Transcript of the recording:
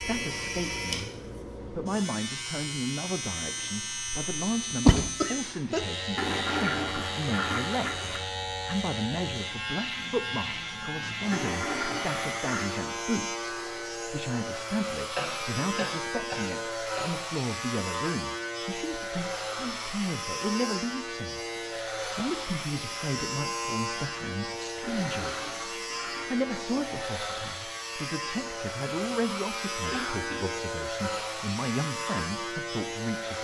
That escaped me, but my mind was turned in another direction by the large number of false indications more to the left, and by the measure of the black footmarks corresponding to that of Davenport's boots, which I had established, without his suspecting it, on the floor of the yellow room. He seemed to take great care of it. It never leaves him. Always because he was afraid it might form specimens of strangers. I never saw it beforehand. The detective had already occupied a course of observation when my young friend had thought to reach his